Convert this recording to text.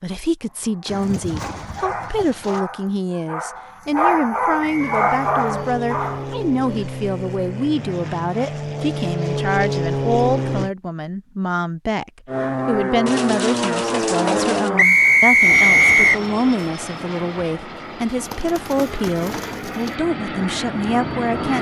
But if he could see Jonesy, how pitiful looking he is, and hear him crying to go back to his brother, I know he'd feel the way we do about it. He came in charge of an old colored woman, Mom Beck, who had been her mother's nurse as well as her own. Nothing else but the loneliness of the little waif, and his pitiful appeal, "Oh, don't let them shut me up where I can't